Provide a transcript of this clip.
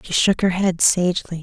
He shook her head sagely.